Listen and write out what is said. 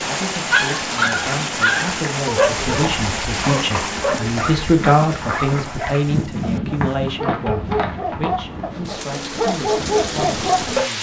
Position for the future, and in disregard for things pertaining to the accumulation of wealth, which constructs